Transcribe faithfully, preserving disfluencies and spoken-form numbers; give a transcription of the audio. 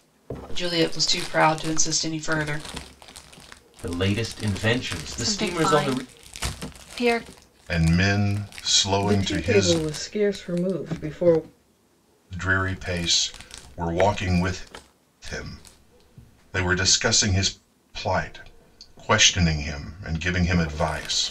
Juliet was too proud to insist any further. The latest inventions. The Something steamers fine. on the... Pierre... And men slowing to his... The tea table was scarce removed before... dreary pace were walking with him. They were discussing his plight, questioning him and giving him advice.